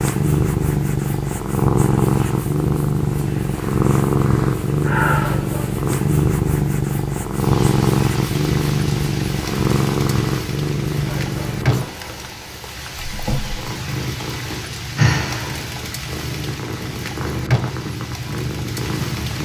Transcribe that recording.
(no speech)